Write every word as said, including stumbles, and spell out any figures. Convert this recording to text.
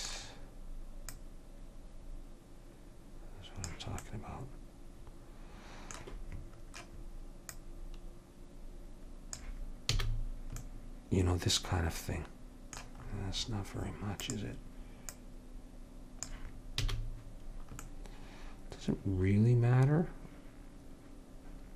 That's what I'm talking about. You know, this kind of thing. That's not very much, is it? Does it really matter?